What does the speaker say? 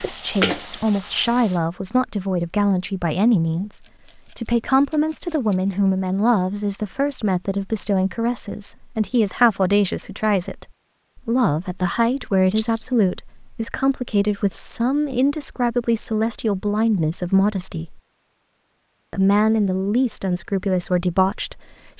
This chaste, almost shy love was not devoid of gallantry by any means. To pay compliments to the woman whom a man loves is the first method of bestowing caresses, and he is half audacious who tries it. Love, at the height where it is absolute, is complicated with some indescribably celestial blindness of modesty. The man in the least unscrupulous or debauched